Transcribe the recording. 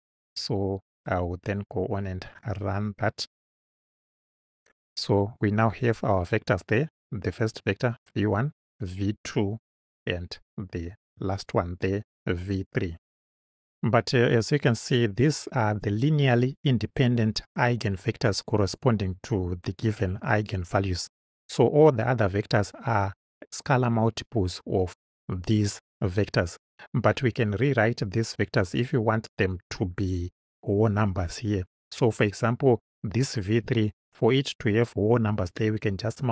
So I will then go on and run that. So we now have our vectors there. The first vector v1, v2, and the last one there, v3. But as you can see, these are the linearly independent eigenvectors corresponding to the given eigenvalues. So all the other vectors are scalar multiples of these vectors. But we can rewrite these vectors if you want them to be whole numbers here. So for example, this v3, for it to have whole numbers there, we can just